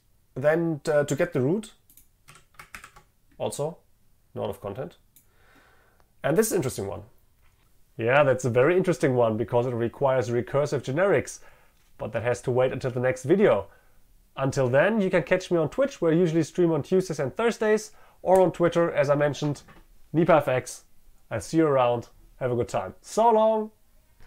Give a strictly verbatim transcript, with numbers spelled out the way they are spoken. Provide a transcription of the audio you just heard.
Then uh, to get the root, also node of content. And this is an interesting one. Yeah, that's a very interesting one because it requires recursive generics, but that has to wait until the next video. Until then, you can catch me on Twitch, where I usually stream on Tuesdays and Thursdays, or on Twitter, as I mentioned, NipaFX. I'll see you around. Have a good time. So long!